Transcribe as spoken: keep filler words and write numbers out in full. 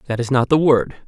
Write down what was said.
That is not the word.